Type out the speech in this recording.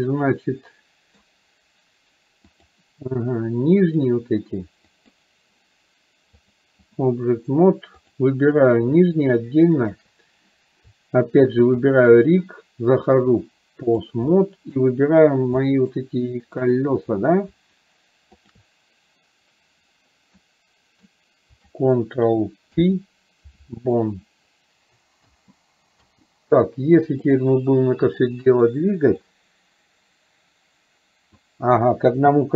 Значит, нижние вот эти Object Mode. Выбираю нижний отдельно. Опять же выбираю Rig. Захожу в Pose Mode и выбираю мои вот эти колеса, да? Ctrl-P. Bone. Так, если теперь мы будем это все дело двигать. Ага, к одному